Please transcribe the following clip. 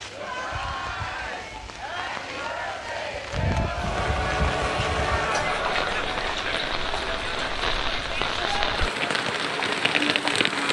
(no speech)